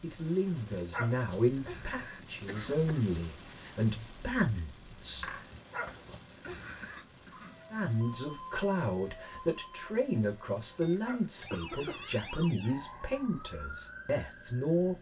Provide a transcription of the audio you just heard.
It lingers now in patches only, and bands of cloud that train across the landscape of Japanese painters. Death nor